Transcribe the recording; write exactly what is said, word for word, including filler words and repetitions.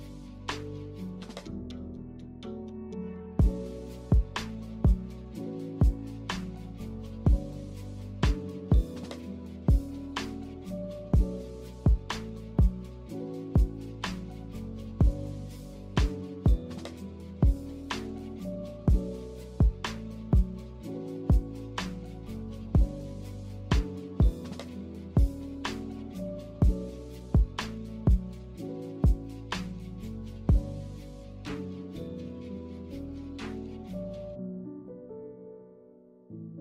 (no speech)